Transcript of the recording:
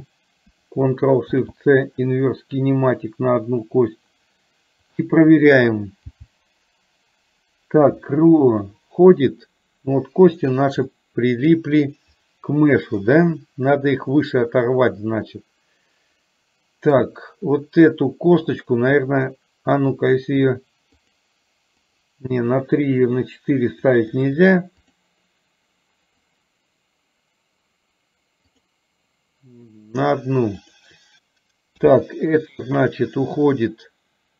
Ctrl-Shift-C, инверс кинематик на одну кость. И проверяем. Так, крыло ходит. Вот кости наши прилипли к мешу, да? Надо их выше оторвать, значит. Так, вот эту косточку, наверное, а ну-ка, если ее... Не, на 3 ее на 4 ставить нельзя. На одну. Так, это значит уходит